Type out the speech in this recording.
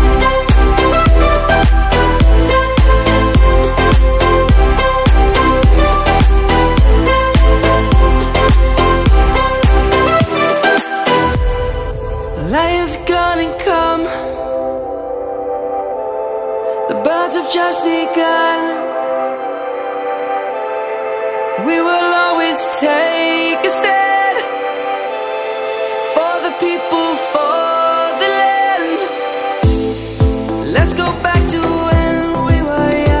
Light's gonna come. The birds have just begun. We will always take a stand for the people, for the land. Let's go back to when we were young.